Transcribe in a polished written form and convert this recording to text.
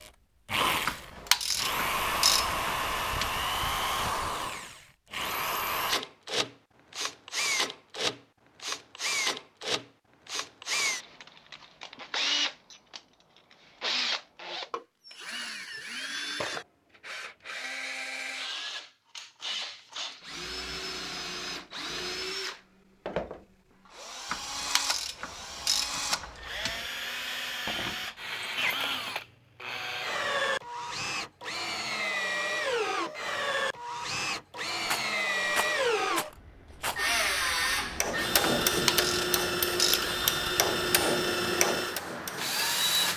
(no speech)